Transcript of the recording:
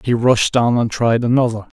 He rushed on and tried another.